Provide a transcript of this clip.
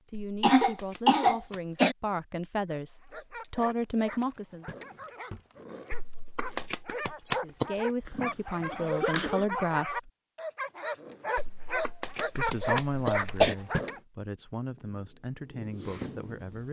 to Eunice she brought little offerings of bark and feathers, taught her to make moccasins, gay with porcupine quills and colored grass. This is all my library, but it's one of the most entertaining books that were ever written.